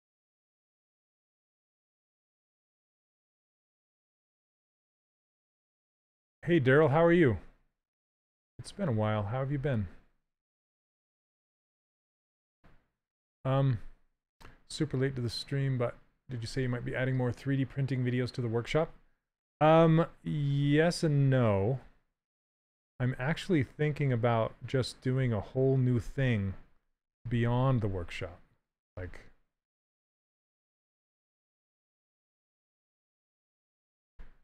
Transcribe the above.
Hey Daryl, how are you? It's been a while. How have you been? Super late to the stream, but did you say you might be adding more 3D printing videos to the workshop? Yes and no. I'm actually thinking about just doing a whole new thing beyond the workshop. Like,